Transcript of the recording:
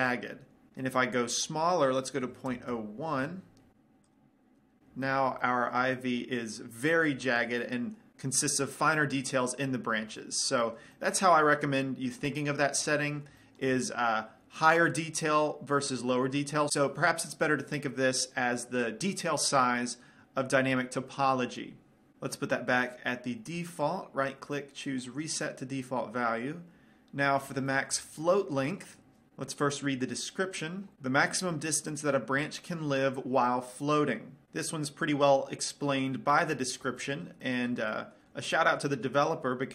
jagged. And if I go smaller, let's go to 0.01. Now our ivy is very jagged and consists of finer details in the branches. So that's how I recommend you thinking of that setting, is higher detail versus lower detail. So perhaps it's better to think of this as the detail size of dynamic topology. Let's put that back at the default. Right click, choose reset to default value. Now for the max float length, let's first read the description. The maximum distance that a branch can live while floating. This one's pretty well explained by the description, and a shout out to the developer because